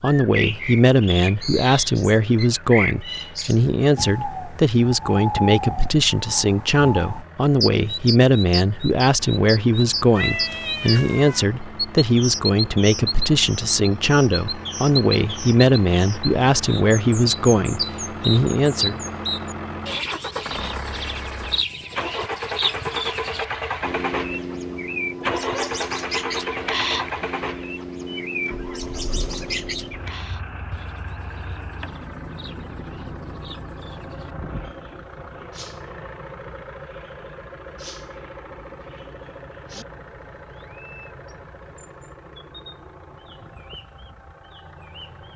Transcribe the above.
On the way, he met a man who asked him where he was going, and he answered that he was going to make a petition to sing Chando. On the way, he met a man who asked him where he was going, and he answered that he was going to make a petition to sing Chando. On the way, he met a man who asked him where he was going, and he answered